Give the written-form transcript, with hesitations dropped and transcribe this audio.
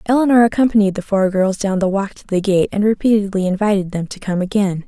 Eleanor accompanied the 4 girls down the walk to the gate and repeatedly invited them to come again.